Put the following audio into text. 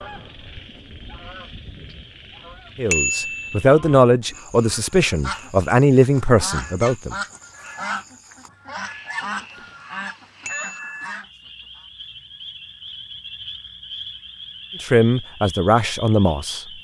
Hills, without the knowledge or the suspicion of any living person about them. Trim as the rash on the moss.